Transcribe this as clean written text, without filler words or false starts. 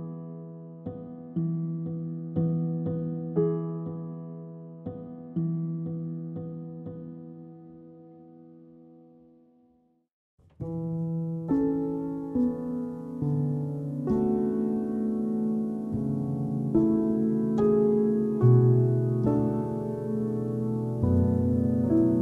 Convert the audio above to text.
(no speech)